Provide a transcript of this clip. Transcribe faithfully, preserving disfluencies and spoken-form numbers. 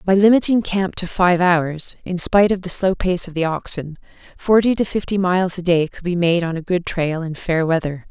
By limiting camp to five hours, in spite of the slow pace of the oxen, forty to fifty miles a day could be made on a good trail in fair weather.